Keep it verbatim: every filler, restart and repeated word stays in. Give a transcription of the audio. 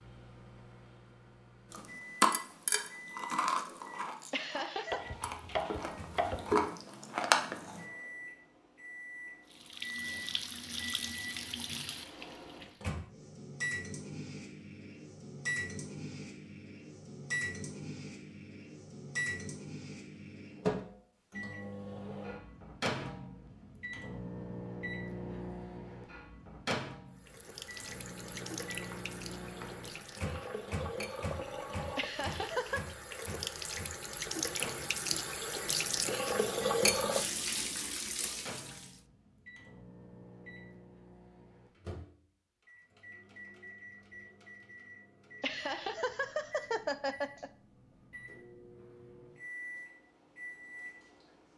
(no speech)